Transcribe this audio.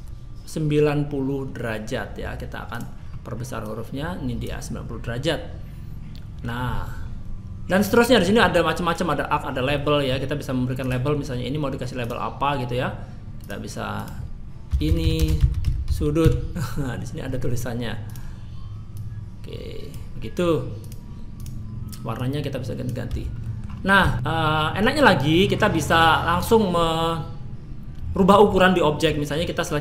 90 derajat ya. Kita akan perbesar hurufnya, ini dia 90 derajat. Nah, dan seterusnya di sini ada macam-macam, ada arc, ada label ya. Kita bisa memberikan label, misalnya ini mau dikasih label apa gitu ya. Kita bisa ini sudut. Nah, di sini ada tulisannya. Oke, begitu. Warnanya kita bisa ganti-ganti. Nah, enaknya lagi kita bisa langsung merubah ukuran di objek. Misalnya kita